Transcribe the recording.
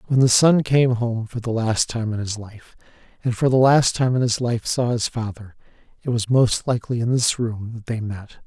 When the son came home for the last time in his life, and for the last time in his life saw his father, it was most likely in this room that they met.